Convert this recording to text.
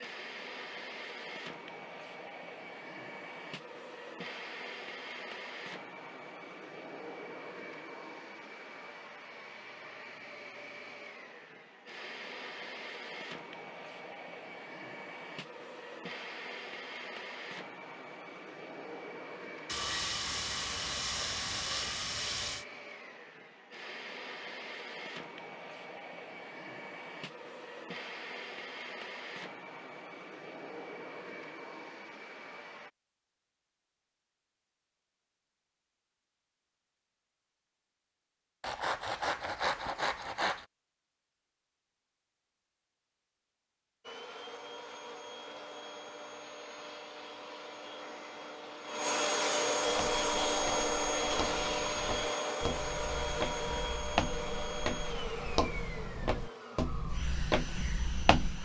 (no speech)